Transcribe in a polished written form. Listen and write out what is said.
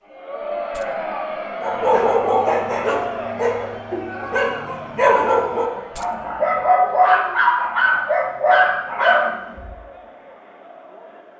(no speech)